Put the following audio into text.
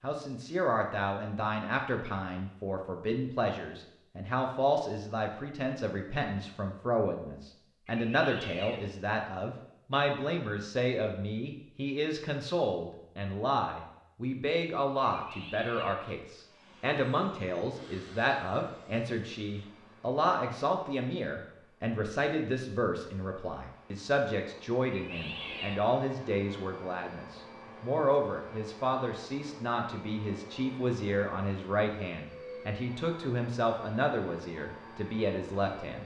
How sincere art thou in thine afterpine for forbidden pleasures, and how false is thy pretence of repentance from frowardness. And another tale is that of, my blamers say of me, he is consoled, and lie, we beg Allah to better our case. And among tales is that of, answered she, Allah exalt the Emir, and recited this verse in reply. His subjects joyed in him, and all his days were gladness. Moreover, his father ceased not to be his chief wazir on his right hand, and he took to himself another wazir to be at his left hand.